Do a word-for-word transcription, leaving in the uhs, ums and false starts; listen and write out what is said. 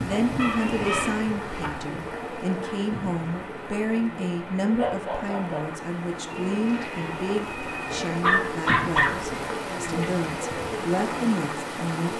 Then he hunted a sign painter and came home bearing a number of pine boards on which gleamed in big, shiny black letters, Austin Burns left the nest and went